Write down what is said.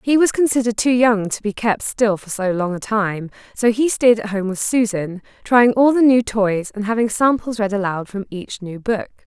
He was considered too young to be kept still for so long a time, so he stayed at home with Susan, trying all the new toys and having samples read aloud from each new book.